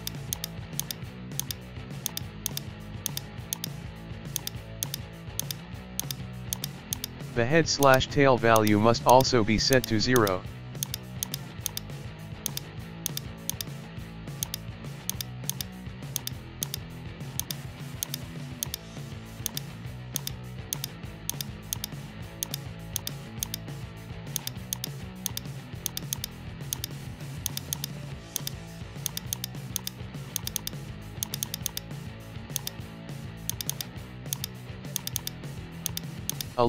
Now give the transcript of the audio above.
The head/tail value must also be set to 0. A